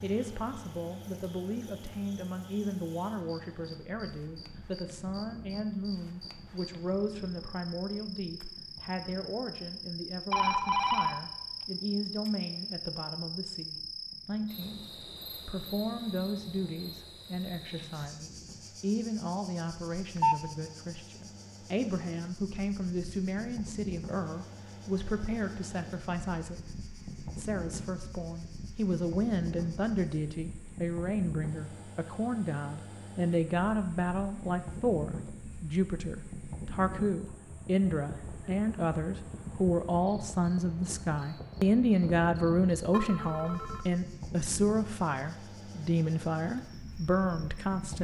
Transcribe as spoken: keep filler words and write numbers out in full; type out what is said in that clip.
It is possible that the belief obtained among even the water worshippers of Eridu that the sun and moon, which rose from the primordial deep, had their origin in the everlasting fire in Ea's domain at the bottom of the sea. nineteen. Perform those duties and exercises, even all the operations of a good Christian. Abraham, who came from the Sumerian city of Ur, was prepared to sacrifice Isaac, Sarah's firstborn. He was a wind and thunder deity, a rain bringer, a corn god, and a god of battle like Thor, Jupiter, Tarku, Indra, and others, who were all sons of the sky. The Indian god Varuna's ocean home, and Asura fire, demon fire, burned constantly.